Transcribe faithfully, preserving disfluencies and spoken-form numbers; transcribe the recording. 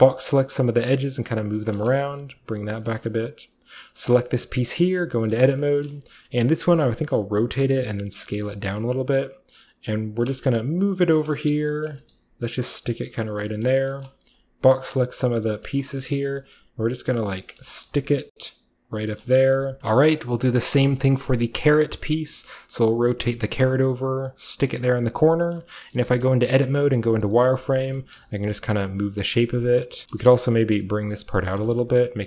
box select some of the edges and kind of move them around, bring that back a bit. Select this piece here, go into edit mode, and this one I think I'll rotate it and then scale it down a little bit. And we're just gonna move it over here. Let's just stick it kind of right in there. Box select some of the pieces here. We're just gonna like stick it right up there. All right, we'll do the same thing for the carrot piece. So we'll rotate the carrot over, stick it there in the corner. And if I go into edit mode and go into wireframe, I can just kind of move the shape of it. We could also maybe bring this part out a little bit, make